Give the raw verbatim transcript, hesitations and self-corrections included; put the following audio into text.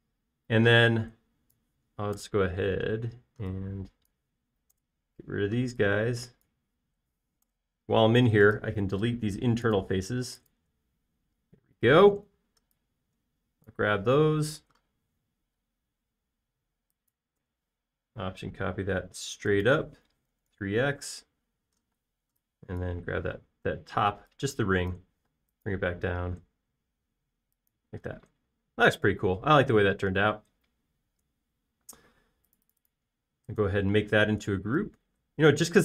And then I'll just go ahead and get rid of these guys. While I'm in here, I can delete these internal faces. There we go. I'll grab those. Option copy that straight up, three X. And then grab that, that top, just the ring, bring it back down like that. That's pretty cool. I like the way that turned out. I'll go ahead and make that into a group. You know, just because